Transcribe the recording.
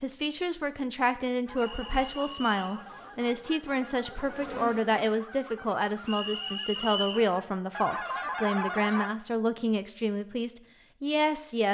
His features were contracted into a perpetual smile, and his teeth were in such perfect order that it was difficult at a small distance to tell the real from the false," exclaimed the Grand Master, looking extremely pleased. "Yes,